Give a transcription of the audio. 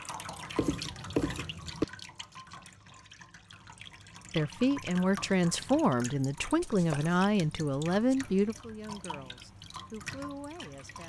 their feet and were transformed in the twinkling of an eye into 11 beautiful young girls who flew away as fast